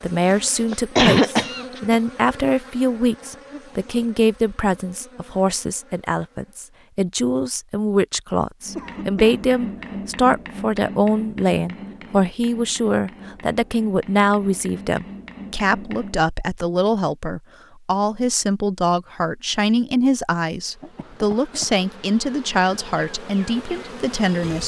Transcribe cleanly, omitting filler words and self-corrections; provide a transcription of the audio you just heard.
The marriage soon took place, and then after a few weeks, the king gave them presents of horses and elephants, and jewels and rich cloths, and bade them start for their own land, for he was sure that the king would now receive them. Cap looked up at the little helper, all his simple dog heart shining in his eyes. The look sank into the child's heart and deepened the tenderness